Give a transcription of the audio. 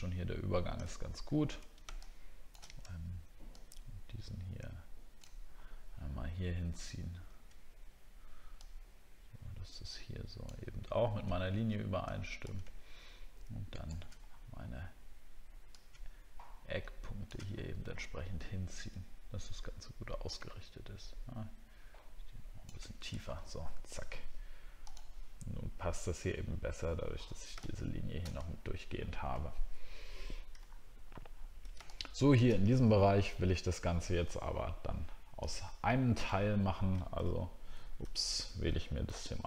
Schon hier der Übergang ist ganz gut. Diesen hier einmal hier hinziehen. So, dass das hier so eben auch mit meiner Linie übereinstimmt. Und dann meine Eckpunkte hier eben entsprechend hinziehen, dass das Ganze gut ausgerichtet ist. Ja, ein bisschen tiefer, so, zack. Nun passt das hier eben besser, dadurch, dass ich diese Linie hier noch mit durchgehend habe. So, hier in diesem Bereich will ich das Ganze jetzt aber dann aus einem Teil machen, also wähle ich mir das hier mal